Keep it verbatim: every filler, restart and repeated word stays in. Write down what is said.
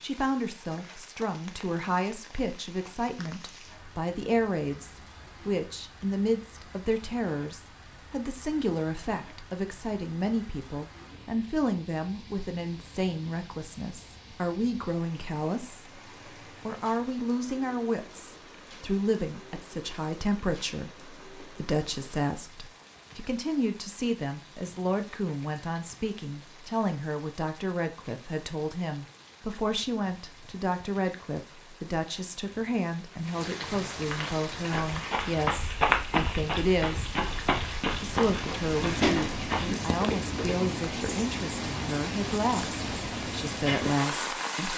she found herself strung to her highest pitch of excitement by the air raids, which, in the midst of their terrors, had the singular effect of exciting many people and filling them with an insane recklessness. Are we growing callous, or are we losing our wits through living at such high temperature? the Duchess asked. She continued to see them as Lord Coombe went on speaking, telling her what Dr. Redcliffe had told him. Before she went to Dr. Redcliffe, the Duchess took her hand and held it closely in both her own. "Yes, I think it is." His look at her was deep. "I almost feel as if your interest in her had lapsed," she said at last.